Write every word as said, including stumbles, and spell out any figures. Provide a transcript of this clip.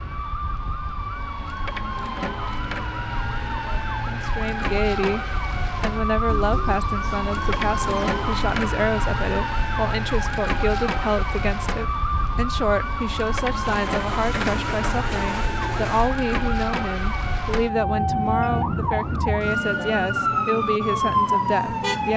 and screamed gaiety, and whenever love passed in front of the castle he shot his arrows up at it, while interest fought gilded pellets against it. In short, he shows such signs of a heart crushed by suffering, that all we who know him believe that when tomorrow the fair Quiteria says yes, it will be his sentence of death.